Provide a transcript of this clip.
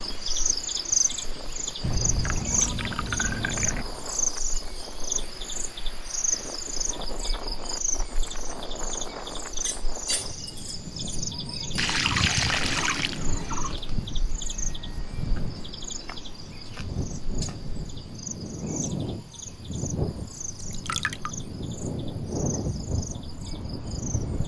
(no speech)